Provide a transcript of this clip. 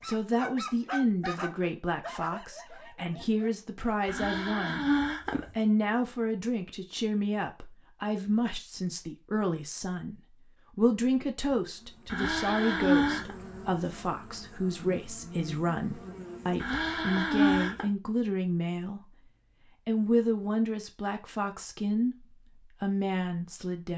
So that was the end of the Great Black Fox, and here is the prize I've won. And now for a drink to cheer me up, I've mushed since the early sun. We'll drink a toast to the sorry ghost of the fox whose race is run. Light and gay and glittering mail, and with a wondrous black fox skin, a man slid down